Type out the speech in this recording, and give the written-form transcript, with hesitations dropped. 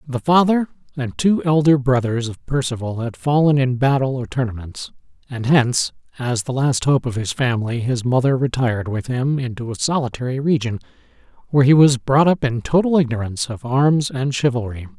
The father and 2 elder brothers of Perceval had fallen in battle or tournaments, and hence, as the last hope of his family, his mother retired with him into a solitary region, where he was brought up in total ignorance of arms and chivalry.